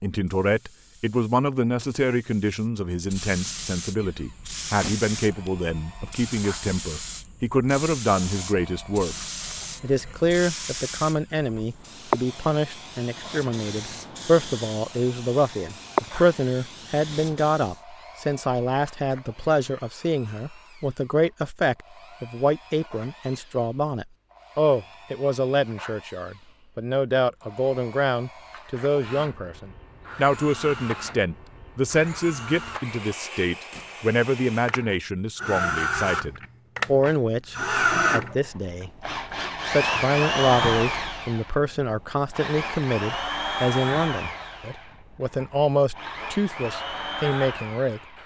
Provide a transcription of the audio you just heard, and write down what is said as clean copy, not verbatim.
In Tintoret, it was one of the necessary conditions of his intense sensibility. Had he been capable then of keeping his temper, he could never have done his greatest work. It is clear that the common enemy to be punished and exterminated, first of all, is the ruffian. The prisoner had been got up, since I last had the pleasure of seeing her, with a great effect of white apron and straw bonnet. Oh, it was a leaden churchyard, but no doubt a golden ground to those young persons. Now, to a certain extent, the senses get into this state whenever the imagination is strongly excited. Or in which, at this day, such violent robberies from the person are constantly committed as in London. With an almost toothless thing-making rake,